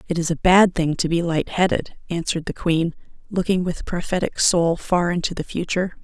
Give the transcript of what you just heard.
"It is a bad thing to be light-headed," answered the queen, looking with prophetic soul far into the future.